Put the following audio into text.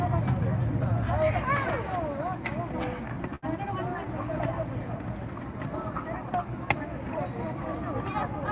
(no speech)